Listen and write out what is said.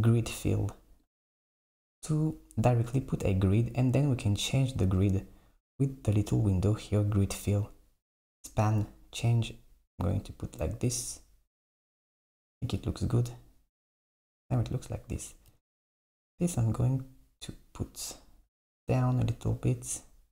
grid fill to directly put a grid, and then we can change the grid with the little window here, grid fill, span, change. I'm going to put like this. I think it looks good. Now it looks like this. This I'm going to put down a little bit,